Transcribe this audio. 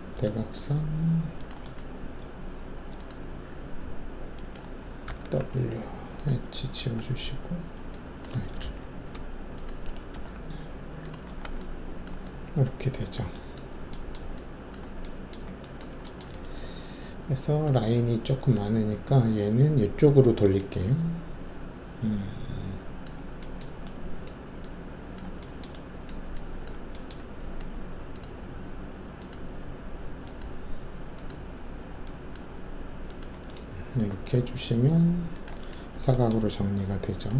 대각선 W H 지워주시고 이렇게 되죠. 그래서 라인이 조금 많으니까 얘는 이쪽으로 돌릴게요. 이렇게 해주시면 사각으로 정리가 되죠.